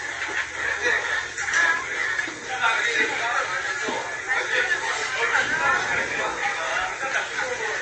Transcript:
(no speech)